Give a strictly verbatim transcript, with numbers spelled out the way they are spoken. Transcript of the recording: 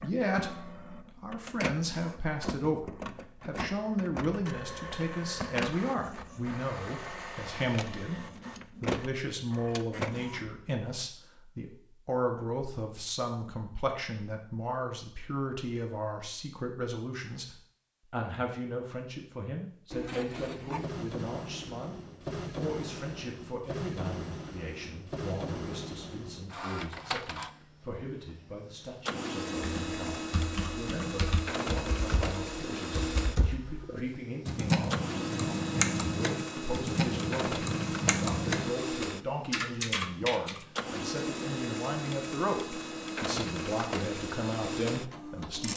Yet, our friends have passed it over, have shown their willingness to take us as we are. We know, as Hamlet did, the vicious mole of nature in us, the o'ergrowth of some complexion that mars the purity of our secret resolutions. "And have you no friendship for him?" said Lady Delacour, with an arch smile. "Or is friendship for every man in creation, John, Augustus, Vincent, Rose, et cetera, prohibited by the statutes of love and life? Remember, one of my finest finishes, Cupid creeping in in will propose a his rope, bound his rope to a donkey engine in the yard, and set the engine winding up the rope. You see the block would have to come out then, and the steep